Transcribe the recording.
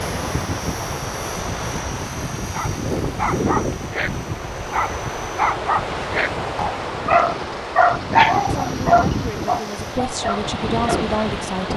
There's a question which you could ask without exciting.